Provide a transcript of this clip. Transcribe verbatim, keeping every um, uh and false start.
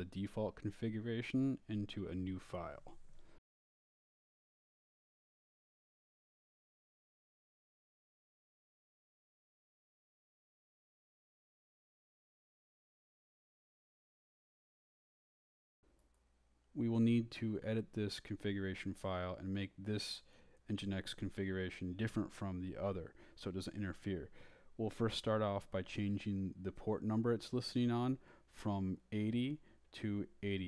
the default configuration into a new file. We will need to edit this configuration file and make this Nginx configuration different from the other so it doesn't interfere. We'll first start off by changing the port number it's listening on from eighty to eighty.